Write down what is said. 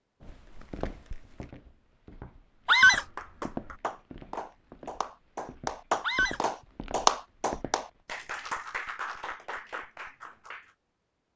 (no speech)